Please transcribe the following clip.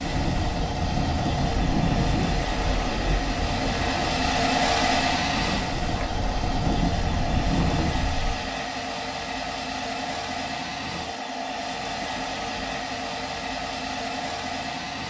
(no speech)